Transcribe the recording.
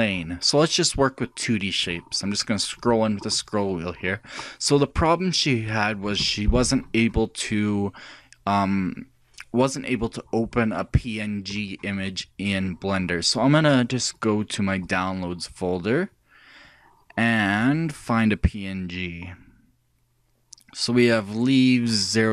plane. So let's just work with 2D shapes. I'm just going to scroll in with the scroll wheel here. So the problem she had was she wasn't able to open a PNG image in Blender. So I'm going to just go to my downloads folder and find a PNG. So we have leaves 0